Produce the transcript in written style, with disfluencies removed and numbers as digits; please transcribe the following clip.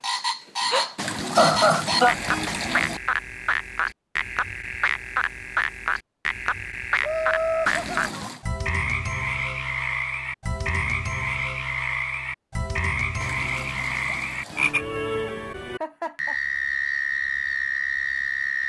(no speech)